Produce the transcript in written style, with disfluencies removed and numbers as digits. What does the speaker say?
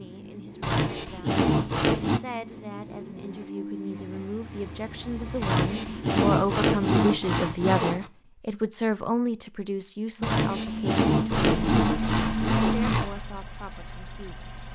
In his report, said that as an interview could neither remove the objections of the one or overcome the wishes of the other, it would serve only to produce useless altercation between them. He therefore thought proper to refuse it.